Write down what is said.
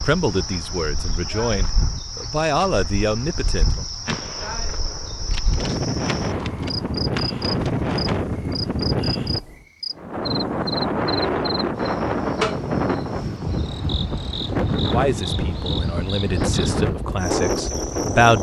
trembled at these words and rejoined, "By Allah the Omnipotent." Wisest people in our limited system of classics bowed